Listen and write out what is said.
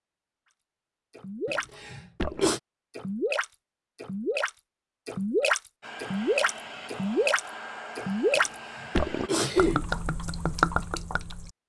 (no speech)